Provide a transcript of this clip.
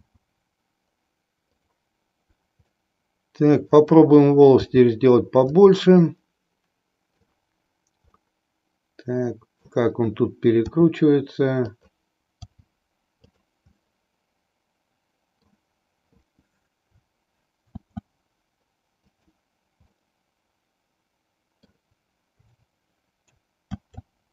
Так, попробуем волос теперь сделать побольше. Так, как он тут перекручивается.